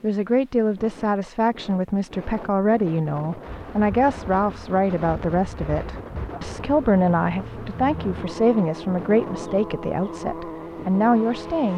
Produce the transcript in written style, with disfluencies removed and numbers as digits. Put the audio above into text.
There's a great deal of dissatisfaction with Mr. Peck already, you know, and I guess Ralph's right about the rest of it. Mrs. Kilburn and I have to thank you for saving us from a great mistake at the outset, and now you're staying.